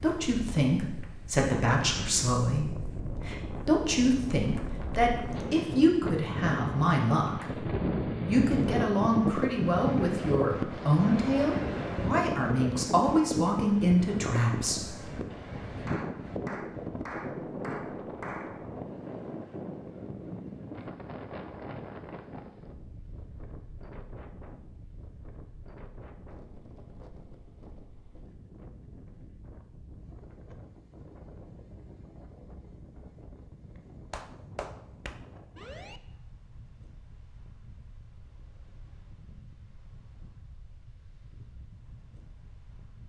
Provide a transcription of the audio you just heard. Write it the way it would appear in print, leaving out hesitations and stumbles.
Don't you think, said the bachelor slowly, don't you think that if you could have my luck, you could get along pretty well with your own tail? Why are minks always walking into traps?